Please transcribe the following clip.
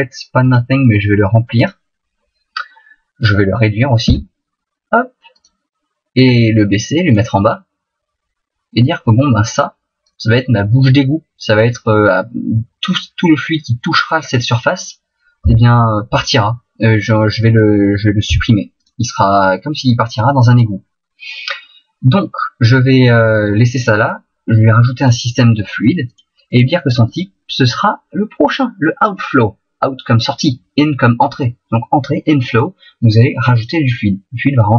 pas nothing, mais je vais le remplir. Je vais le réduire aussi. Hop. Et le baisser, le mettre en bas. Et dire que bon, ben ça va être ma bouche d'égout. Ça va être tout le fluide qui touchera cette surface, eh bien, partira. Je vais le supprimer. Il sera comme s'il partira dans un égout. Donc, je vais laisser ça là. Je vais rajouter un système de fluide et dire que son type, ce sera le prochain, le outflow. Out comme sortie, in comme entrée. Donc entrée, inflow, vous allez rajouter du fluide. Le fluide va rentrer